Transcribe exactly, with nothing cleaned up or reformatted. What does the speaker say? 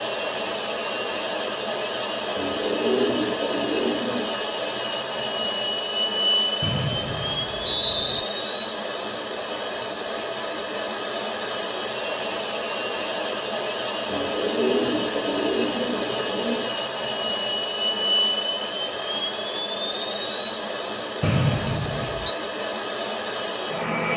(no speech)